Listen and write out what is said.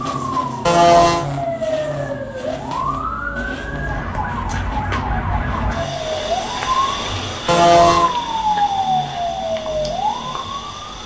(no speech)